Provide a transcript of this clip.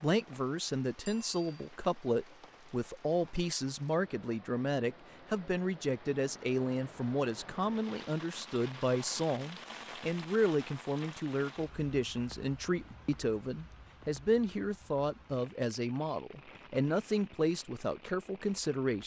blank verse and the 10-syllable couplet, with all pieces markedly dramatic, have been rejected as alien from what is commonly understood by song, and rarely conforming to lyrical conditions and treatment. Beethoven has been here thought of as a model, and nothing placed without careful consideration